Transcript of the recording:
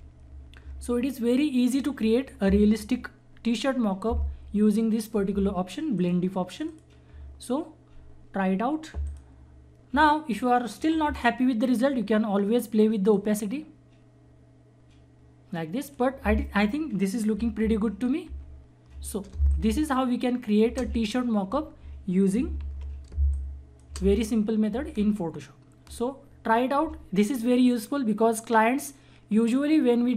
So it is very easy to create a realistic t-shirt mockup using this particular option, blend if option. So try it out. Now if you are still not happy with the result, you can always play with the opacity like this, but I think this is looking pretty good to me. So this is how we can create a t-shirt mockup using very simple method in Photoshop. So try it out. This is very useful because clients usually, when we